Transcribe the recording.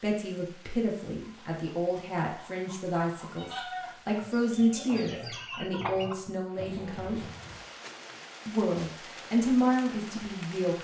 Betsy looked pitifully at the old hat fringed with icicles, like frozen tears, and the old snow-laden coat. The world, and tomorrow is to be real